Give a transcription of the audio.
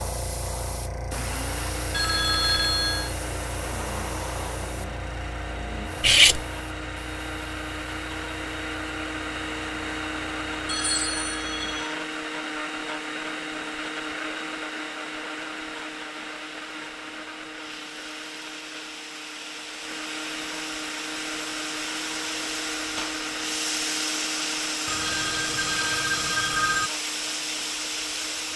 (no speech)